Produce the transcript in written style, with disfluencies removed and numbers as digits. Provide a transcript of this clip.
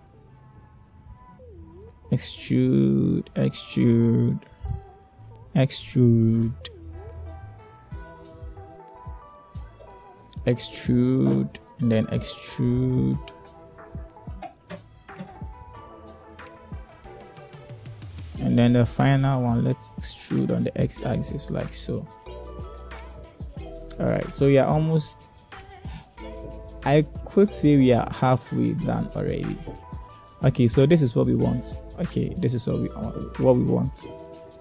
Extrude. And then extrude. And then the final one, let's extrude on the x-axis like so. All right, so we are almost, I could say we are halfway done already. Okay, so this is what we want. Okay, this is what we want.